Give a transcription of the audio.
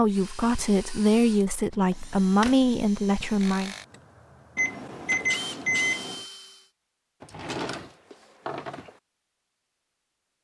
Oh, you've got it. There you sit like a mummy and let your mind...